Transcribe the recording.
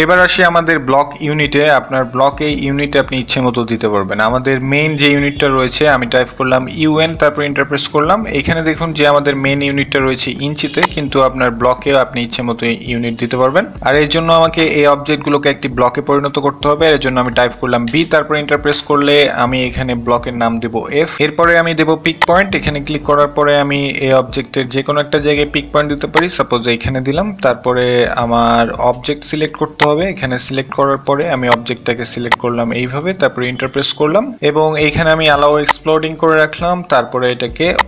এবার আসি আমাদের ব্লক ইউনিটে। আপনার ব্লকে ইউনিটে আপনি ইচ্ছে মতো দিতে পারবেন। আমাদের মেইন যে ইউনিটটা রয়েছে আমি টাইপ করলাম ইউএন, তারপর এন্টার প্রেস করলাম। এখানে দেখুন যে আমাদের মেইন ইউনিটটা রয়েছে ইঞ্চিতে, কিন্তু আপনার ব্লকেও আপনি ইচ্ছে মতো ইউনিট দিতে পারবেন। আর এর জন্য আমাকে এই অবজেক্টগুলোকে একটি ব্লকে পরিণত করতে হবে। এর জন্য আমি টাইপ করলাম বি, তারপর এন্টার প্রেস করলে আমি এখানে ব্লকের নাম দেব এফ। এরপরে আমি দেব পিক পয়েন্ট। এখানে ক্লিক করার পরে আমি এই অবজেক্টের যে কোনো একটা জায়গায় পিক পয়েন্ট দিতে পারি, সাপোজ এইখানে দিলাম। তারপরে আমার অবজেক্ট সিলেক্ট করতে হবে। এখানে সিলেক্ট করার পরে আমি অবজেক্টটাকে সিলেক্ট করলাম এইভাবে, তারপরে এন্টার প্রেস করলাম এবং এইখানে আমি অ্যালাউ এক্সপ্লোডিং করে রাখলাম। তারপরে এটাকে